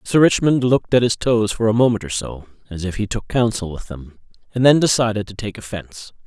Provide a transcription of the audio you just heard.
Sir Richmond looked at his toes for a moment or so, as if he took counsel with them, and then decided to take offense.